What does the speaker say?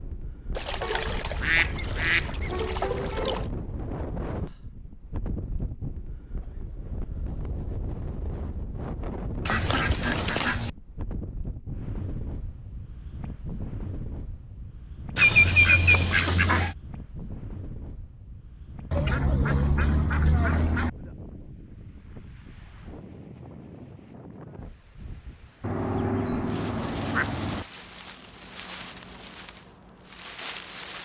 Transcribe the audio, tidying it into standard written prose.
(no speech)